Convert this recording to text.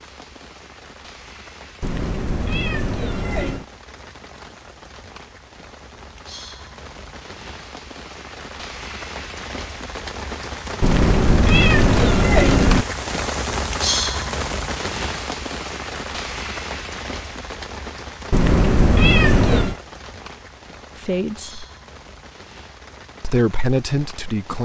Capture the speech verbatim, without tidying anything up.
Fades. They're penitent to declare